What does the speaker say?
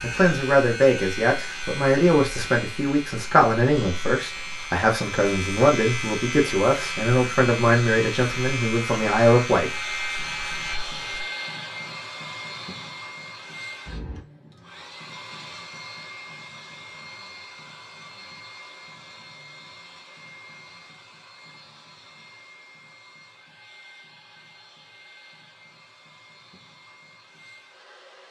My plans are rather vague as yet, but my idea was to spend a few weeks in Scotland and England first. I have some cousins in London who will be good to us, and an old friend of mine married a gentleman who lives on the Isle of Wight.